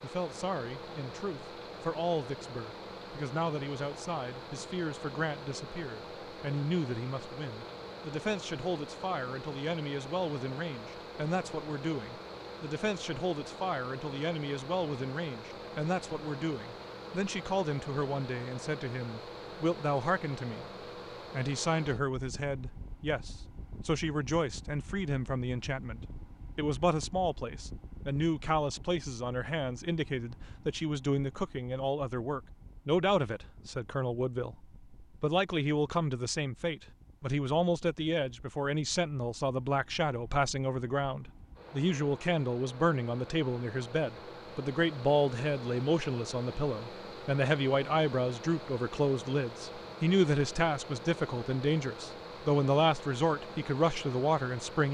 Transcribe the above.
He felt sorry, in truth, for all Vicksburg, because now that he was outside, his fears for Grant disappeared, and he knew that he must win. The defense should hold its fire until the enemy is well within range, and that's what we're doing. The defense should hold its fire until the enemy is well within range, and that's what we're doing. Then she called him to her one day and said to him, "Wilt thou hearken to me?" And he signed to her with his head, "Yes." So she rejoiced and freed him from the enchantment. It was but a small place, and new callous places on her hands indicated that she was doing the cooking and all other work. "No doubt of it," said Colonel Woodville. "But likely he will come to the same fate." But he was almost at the edge before any sentinel saw the black shadow passing over the ground. The usual candle was burning on the table near his bed, but the great bald head lay motionless on the pillow, and the heavy white eyebrows drooped over closed lids. He knew that his task was difficult and dangerous, though in the last resort he could rush to the water and spring